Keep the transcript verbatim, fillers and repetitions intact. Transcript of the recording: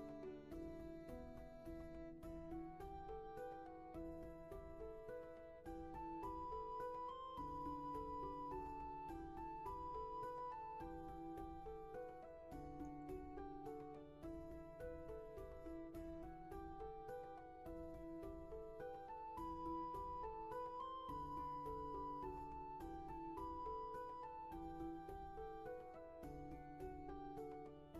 (no speech)